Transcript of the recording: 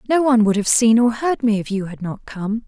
No one would have seen or heard me if you had not come.